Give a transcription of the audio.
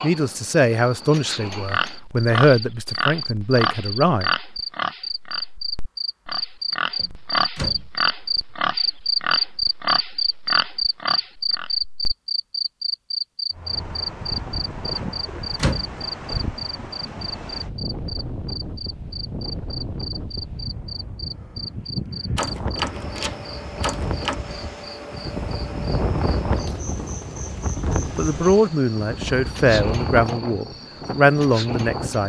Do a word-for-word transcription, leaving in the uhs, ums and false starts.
Needless to say how astonished they were when they heard that Mister Franklin Blake had arrived. But the broad moonlight showed fair on the gravel walk that ran along the next side